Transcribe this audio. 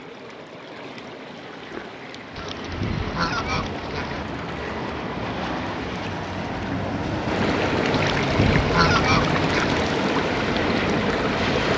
(no speech)